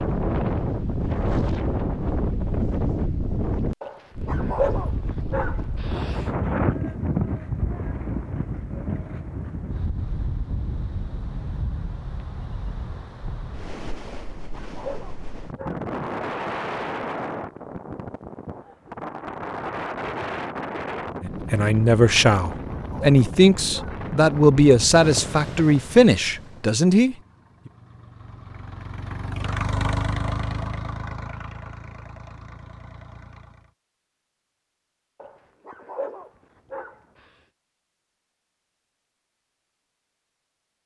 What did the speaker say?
And I never shall. And he thinks that will be a satisfactory finish, doesn't he?